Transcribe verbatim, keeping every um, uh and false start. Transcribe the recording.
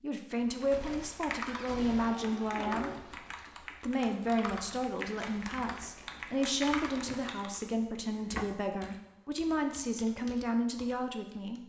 You would faint away upon the spot if you could only imagine who I am." The maid, very much startled, let him pass, and he shambled into the house, again pretending to be a beggar. "Would you mind, Susan, coming down into the yard with me?"